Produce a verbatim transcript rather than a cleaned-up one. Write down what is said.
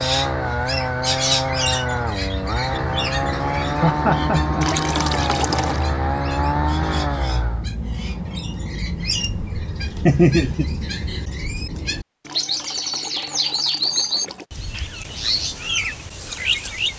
(no speech)